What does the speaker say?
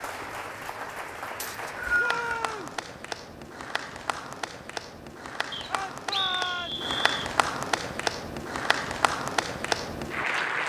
(no speech)